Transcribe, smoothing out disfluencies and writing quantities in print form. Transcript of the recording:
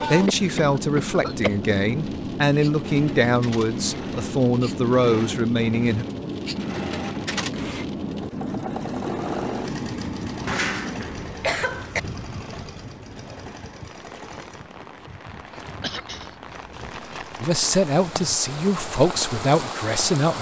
Then she fell to reflecting again, and in looking downwards, a thorn of the rose remaining in her. Ever set out to see you folks without dressing up